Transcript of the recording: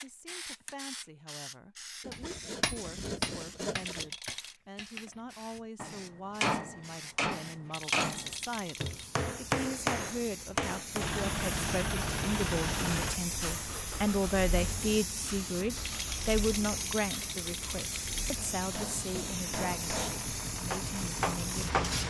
He seemed to fancy, however, that with the court his work ended, and he was not always so wise as he might have been in Muddleton society. The kings had heard of how Prithworth had spoken to Ingeborg in the temple, and although they feared Sigurd, they would not grant the request, but sailed the sea in a dragon ship, meeting with many adventures.